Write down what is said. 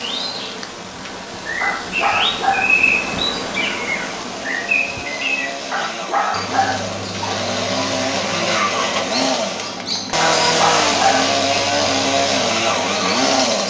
(no speech)